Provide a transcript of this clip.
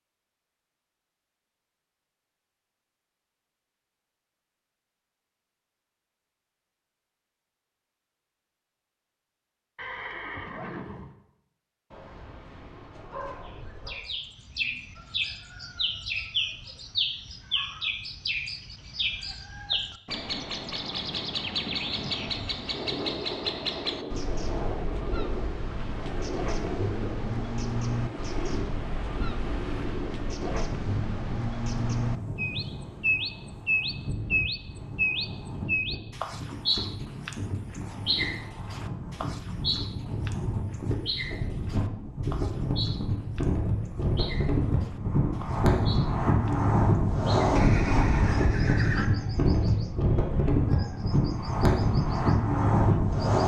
(no speech)